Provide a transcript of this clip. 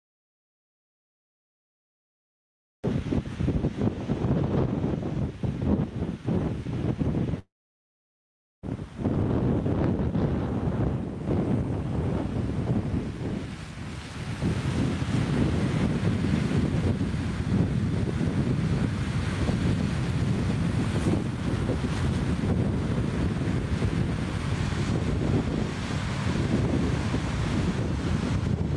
(no speech)